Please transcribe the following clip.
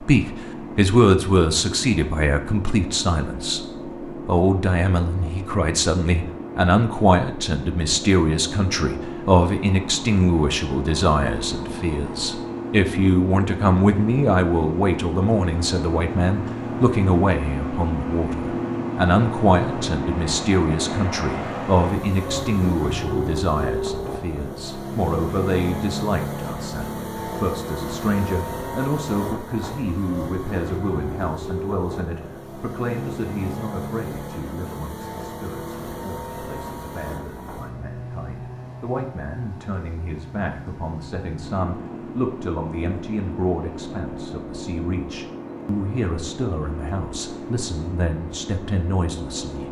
Speak. His words were succeeded by a complete silence. "Oh, Diamelon," he cried suddenly, "an unquiet and mysterious country of inextinguishable desires and fears." "If you want to come with me, I will wait all the morning," said the white man, looking away upon the water. "An unquiet and mysterious country of inextinguishable desires and fears. Moreover, they disliked our sadly, first as a stranger, and also because he who repairs a ruined house and dwells in it proclaims that he is not afraid to live amongst the spirits of places abandoned by mankind." The white man, turning his back upon the setting sun, looked along the empty and broad expanse of the sea reach. "You hear a stir in the house. Listen," then stepped in noiselessly.